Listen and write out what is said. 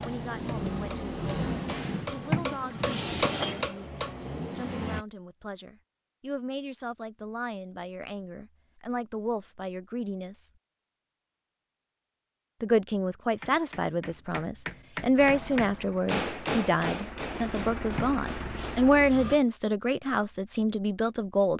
When he got home, he went to his basement. His little dog jumping around him with pleasure. You have made yourself like the lion by your anger, and like the wolf by your greediness. The good king was quite satisfied with this promise, and very soon afterward he died. That the brook was gone, and where it had been stood a great house that seemed to be built of gold